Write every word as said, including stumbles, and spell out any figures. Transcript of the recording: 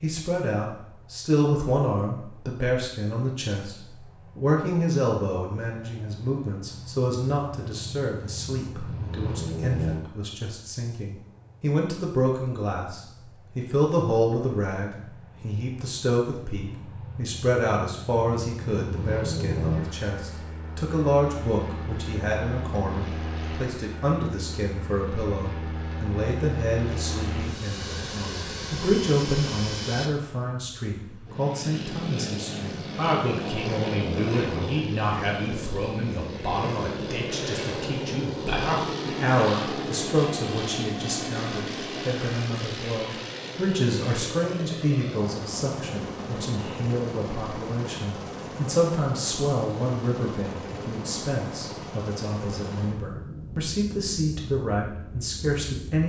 He spread out, still with one arm, the bearskin on the chest, working his elbow and managing his movements so as not to disturb the sleep into which the infant was just sinking. He went to the broken glass. He filled the hole with a rag. He heaped the stove with peat. He spread out as far as he could the bearskin on the chest, took a large book which he had in a corner, placed it under the skin for a pillow, and laid the head of the sleeping infant on it. The bridge opened on a rather fine street called Saint Thomas's Street. Our good king only knew it, he'd not have you thrown in the bottom of a ditch just to teach you better. The hour, the strokes of which he had just counted, had been another blow. Bridges are strange vehicles of suction which inhale the population, and sometimes swell one riverbank at the expense of its opposite neighbor. Perceive the sea to the right, and scarcely any